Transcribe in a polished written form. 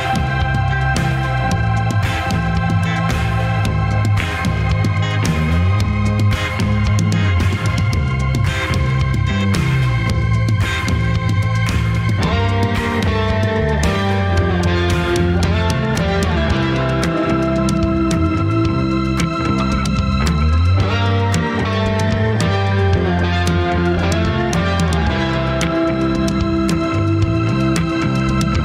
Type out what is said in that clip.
(no speech)